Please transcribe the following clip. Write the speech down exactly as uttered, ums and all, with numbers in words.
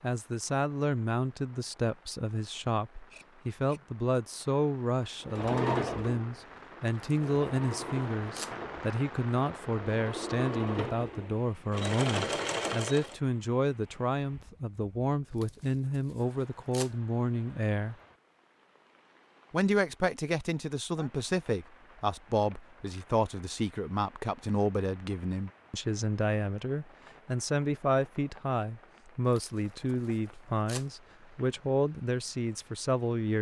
As the saddler mounted the steps of his shop, he felt the blood so rush along his limbs and tingle in his fingers that he could not forbear standing without the door for a moment, as if to enjoy the triumph of the warmth within him over the cold morning air. "When do you expect to get into the Southern Pacific?" asked Bob, as he thought of the secret map Captain Obed had given him. Inches in diameter and seventy-five feet high, mostly two-leaved pines, which hold their seeds for several years.